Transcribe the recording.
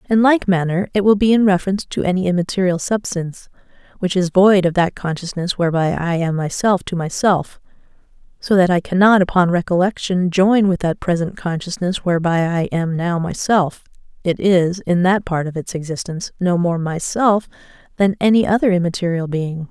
In like manner, it will be in reference to any immaterial substance, which is void of that consciousness whereby I am myself to myself, so that I cannot upon recollection join with that present consciousness whereby I am now myself. It is, in that part of its existence, no more myself than any other immaterial being.